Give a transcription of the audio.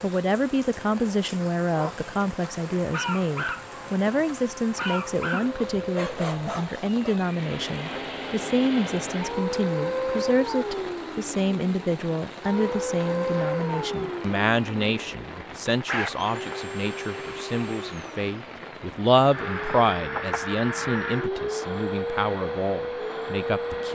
For whatever be the composition whereof the complex idea is made, whenever existence makes it one particular thing under any denomination, the same existence continued preserves it the same individual under the same denomination. Imagination, with the sensuous objects of nature for symbols and faith, with love and pride as the unseen impetus and moving power of all, make up the